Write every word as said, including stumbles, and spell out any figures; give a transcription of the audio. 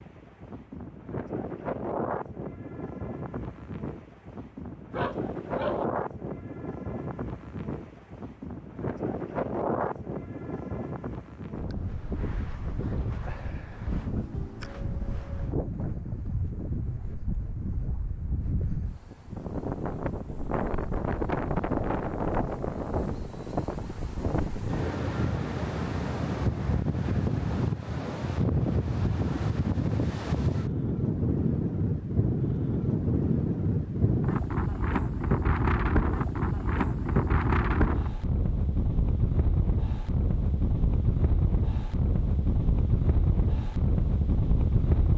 (no speech)